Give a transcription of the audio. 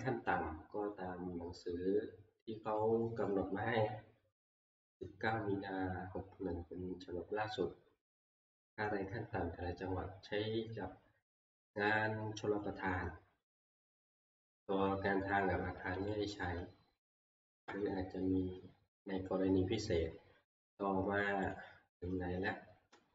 ขั้นต่ำก็ตามหนังสือที่เขากำหนดมาให้19 มีนา 61เป็นฉบับล่าสุดค่าแรงขั้นต่ำแต่ละจังหวัดใช้กับงานชลประทานตัวการทางกับอาคารไม่ได้ใช้หรืออาจจะมีในกรณีพิเศษต่อมาถึงไหนแล้ว